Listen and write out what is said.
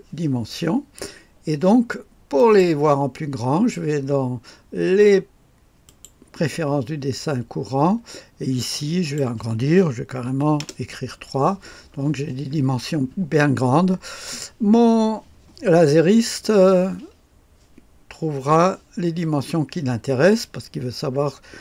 dimensions. Et donc, pour les voir en plus grand, je vais dans les préférences du dessin courant. Et ici, je vais agrandir, je vais carrément écrire 3. Donc, j'ai des dimensions bien grandes. Mon laseriste trouvera les dimensions qui l'intéressent parce qu'il veut savoir